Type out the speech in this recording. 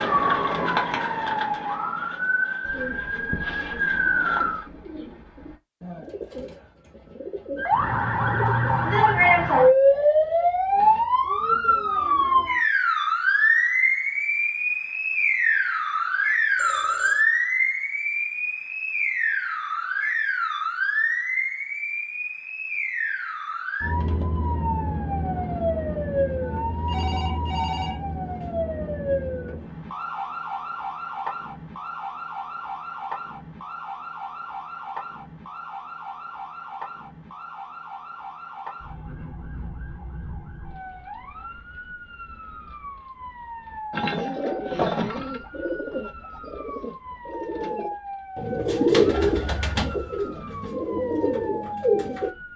(no speech)